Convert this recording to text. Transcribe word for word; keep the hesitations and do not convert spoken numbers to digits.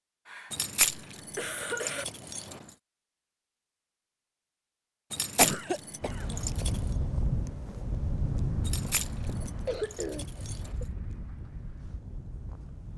(no speech)